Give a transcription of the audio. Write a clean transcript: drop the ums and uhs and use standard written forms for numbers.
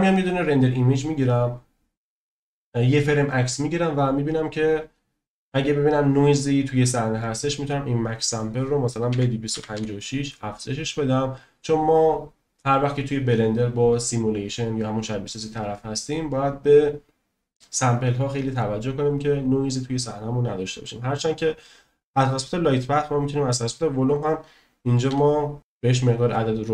میام یه دونه رندر ایمیج میگیرم، یه فریم عکس میگیرم و میبینم که اگه ببینم نویزی توی صحنه هستش میتونم این مکس سامپل رو مثلا به 256 افزایشش بدم، چون ما هر وقت که توی بلندر با سیمولیشن یا همون شبیه سازی طرف هستیم باید به سامپل ها خیلی توجه کنیم که نویزی توی صحنه‌مون نداشته باشیم. هرچند که از قسمت لایت پث ما میتونیم از قسمت ولوم هم اینجا ما بهش مقدار عدد